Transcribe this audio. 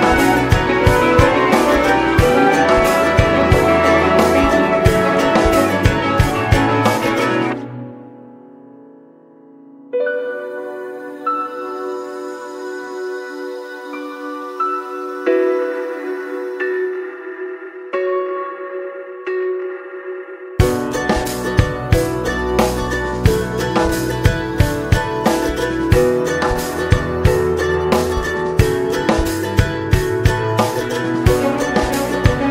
(no speech)